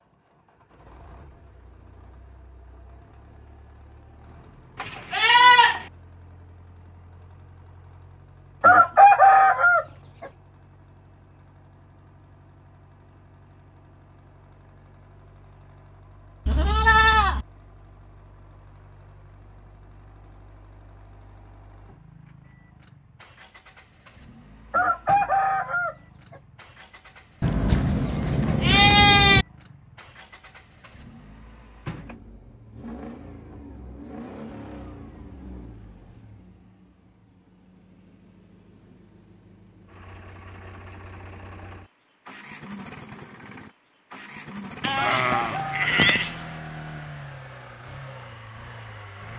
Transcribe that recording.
(no speech)